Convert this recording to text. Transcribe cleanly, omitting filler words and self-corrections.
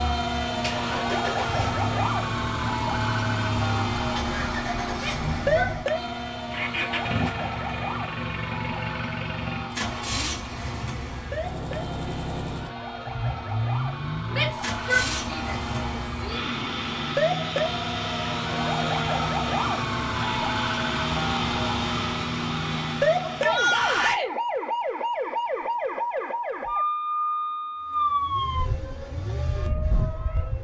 (no speech)